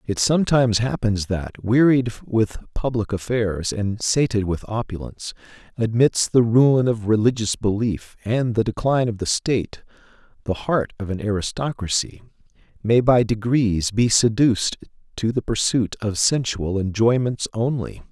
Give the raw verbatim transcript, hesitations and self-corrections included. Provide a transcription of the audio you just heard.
It sometimes happens that, wearied with public affairs and sated with opulence, amidst the ruin of religious belief and the decline of the state, the heart of an aristocracy may by degrees be seduced to the pursuit of sensual enjoyments only.